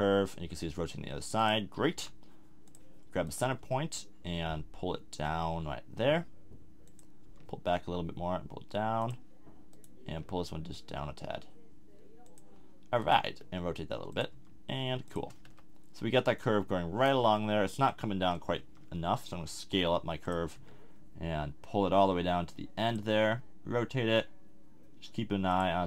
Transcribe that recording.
curve, and you can see it's rotating the other side. Great. Grab a center point and pull it down right there. Pull it back a little bit more and pull it down. And pull this one just down a tad. Alright, and rotate that a little bit. And cool. So we got that curve going right along there. It's not coming down quite enough, so I'm going to scale up my curve and pull it all the way down to the end there. Rotate it. Just keep an eye on